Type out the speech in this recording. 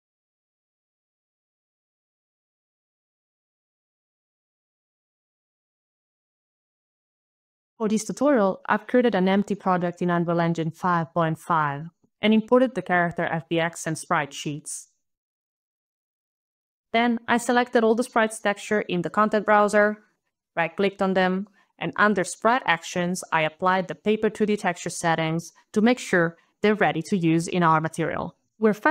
For this tutorial, I've created an empty project in Unreal Engine 5.5 and imported the character FBX and sprite sheets. Then I selected all the sprites texture in the content browser, right-clicked on them, and under Sprite Actions, I applied the Paper 2D texture settings to make sure they're ready to use in our material. We're